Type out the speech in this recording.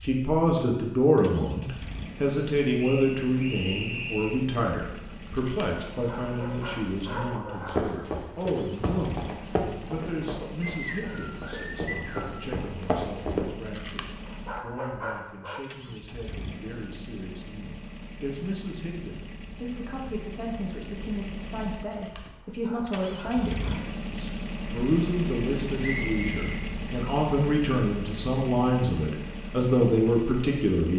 She paused at the door a moment, hesitating whether to remain or retire, perplexed by finding that she was unconsidered. "Oh, no, but there's Mrs. Higdon," said Smoker, checking himself in his rapture, drawing back and shaking his head with very serious meaning. "There's Mrs. Higdon." "Here's the copy of the sentence which the King is to sign today, if he has not already signed it." Perusing the list at his leisure, and often returning to some lines of it, as though they were particularly